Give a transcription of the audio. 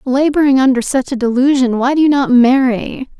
Laboring under such a delusion, why do you not marry?